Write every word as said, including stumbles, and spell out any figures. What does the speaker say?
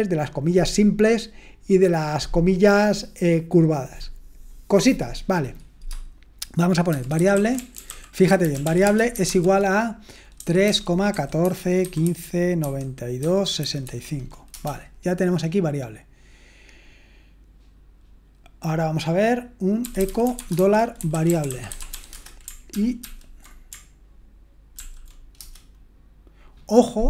de las comillas simples y de las comillas eh, curvadas. Cositas, vale. Vamos a poner variable, fíjate bien, variable es igual a tres coma catorce quince noventa y dos sesenta y cinco. Vale, ya tenemos aquí variable. Ahora vamos a ver un eco dólar variable. Y ojo,